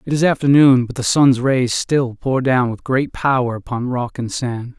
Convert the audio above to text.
It is afternoon, but the sun's rays still pour down with great power upon rock and sand.